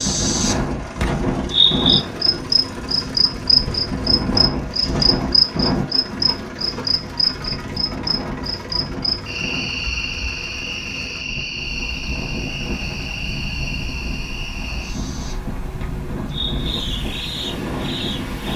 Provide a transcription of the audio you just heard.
(no speech)